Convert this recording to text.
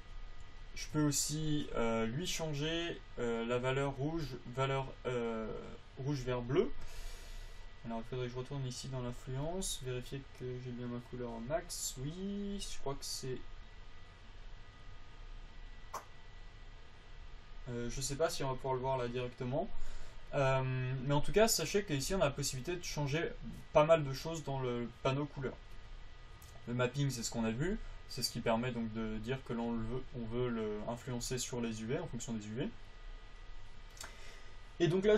Je peux aussi lui changer la valeur rouge vers bleu. Alors il faudrait que je retourne ici dans l'influence, vérifier que j'ai bien ma couleur max. Oui, je crois que c'est... je sais pas si on va pouvoir le voir là directement. Mais en tout cas, sachez qu'ici on a la possibilité de changer pas mal de choses dans le panneau couleur. Le mapping, c'est ce qu'on a vu. C'est ce qui permet donc de dire que l'on veut l'influencer sur les UV en fonction des UV. Et donc là,